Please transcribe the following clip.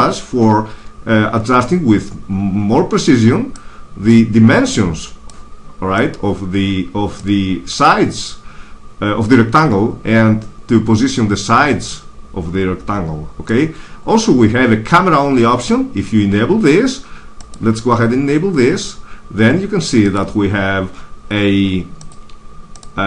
us for adjusting with more precision the dimensions, all right, of the sides of the rectangle, and to position the sides of the rectangle. Okay. Also, we have a camera only option. If you enable this, let's go ahead and enable this, then you can see that we have a